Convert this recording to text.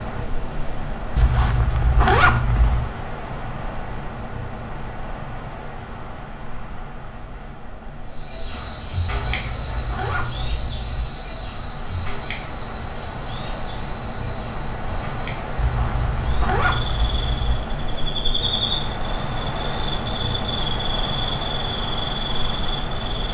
(no speech)